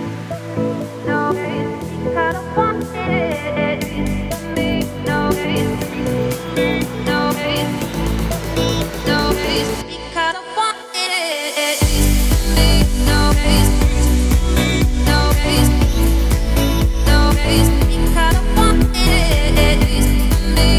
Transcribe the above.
(no speech)